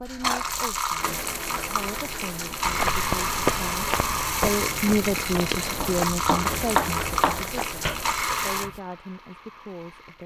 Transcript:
Body knows also however changes in the case of never changes to feel more conversations such as a difference. They regard him as the cause of their